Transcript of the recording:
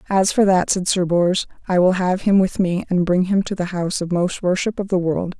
"As for that," said Sir Bors, "I will have him with me, and bring him to the house of most worship of the world,